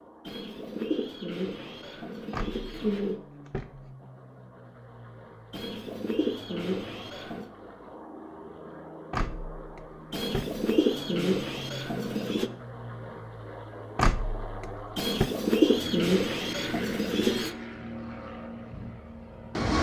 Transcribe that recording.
(no speech)